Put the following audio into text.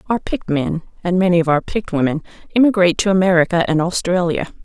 Our picked men, and many of our picked women, immigrate to America and Australia.